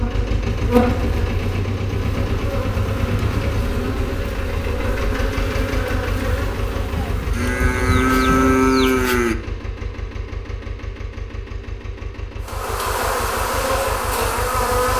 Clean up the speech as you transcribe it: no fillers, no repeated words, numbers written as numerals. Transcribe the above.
(no speech)